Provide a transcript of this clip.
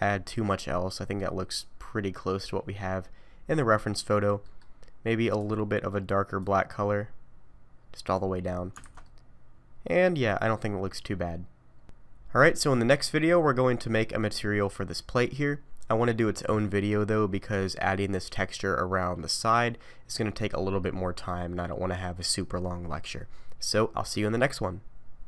add too much else. I think that looks pretty close to what we have in the reference photo. Maybe a little bit of a darker black color, just all the way down. And yeah, I don't think it looks too bad. Alright, so in the next video we're going to make a material for this plate here. I want to do its own video though, because adding this texture around the side is going to take a little bit more time and I don't want to have a super long lecture. So I'll see you in the next one.